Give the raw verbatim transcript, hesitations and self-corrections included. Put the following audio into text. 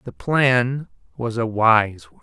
The plan was a wise one.